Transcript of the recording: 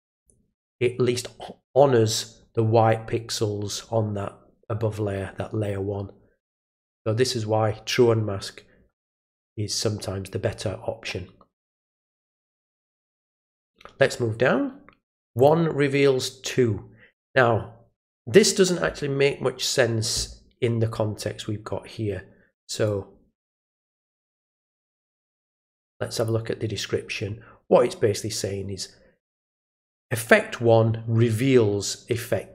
it at least honors the white pixels on that above layer, that layer 1. So this is why True Unmask is sometimes the better option. Let's move down. 1 reveals 2. Now, this doesn't actually make much sense in the context we've got here. So let's have a look at the description. What it's basically saying is effect 1 reveals effect